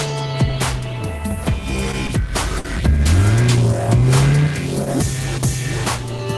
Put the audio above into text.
(no speech)